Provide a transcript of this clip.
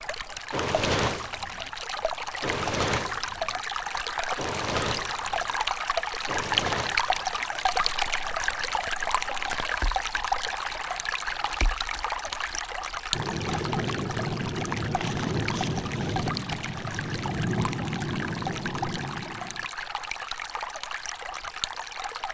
(no speech)